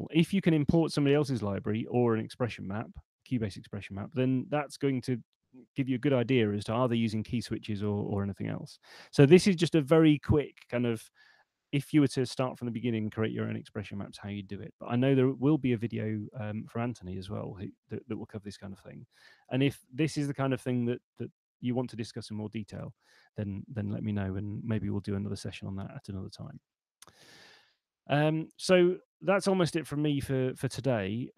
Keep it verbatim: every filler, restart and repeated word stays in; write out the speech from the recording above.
If you can import somebody else's library or an expression map, key-based expression map, then that's going to give you a good idea as to are they using key switches or, or anything else. So this is just a very quick kind of, if you were to start from the beginning and create your own expression maps, how you do it. But I know there will be a video um, for Anthony as well who, that, that will cover this kind of thing. And if this is the kind of thing that that you want to discuss in more detail, then then let me know, and maybe we'll do another session on that at another time. Um, so that's almost it from me for for today.